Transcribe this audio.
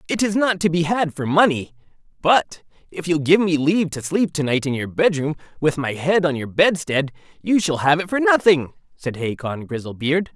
It is not to be had for money. But if you'll give me leave to sleep tonight in your bedroom, with my head on your bedstead, you shall have it for nothing," said Hacon Grizzlebeard.